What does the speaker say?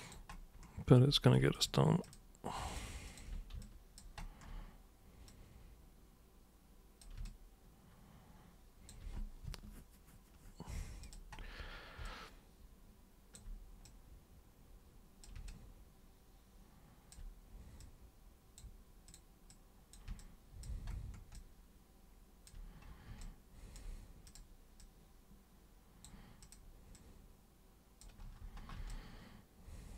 But it's going to get us done.